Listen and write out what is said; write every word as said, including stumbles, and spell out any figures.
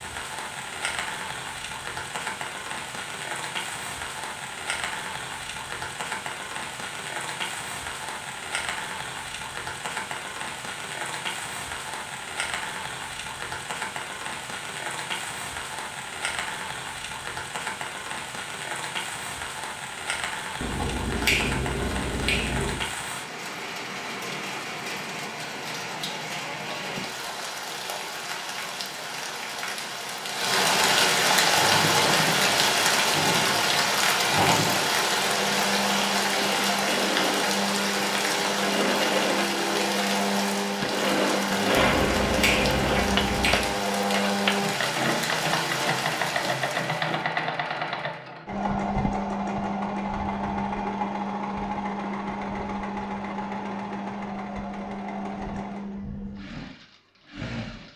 (no speech)